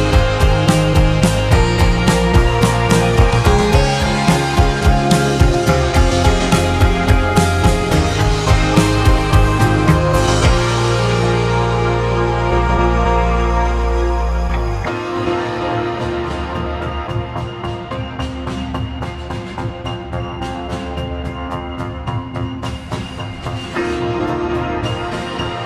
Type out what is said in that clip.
(no speech)